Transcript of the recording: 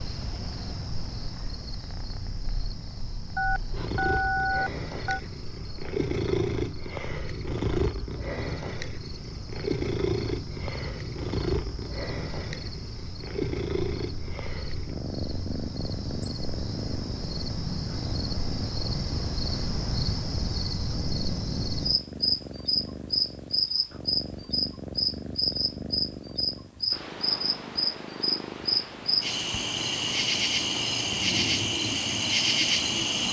(no speech)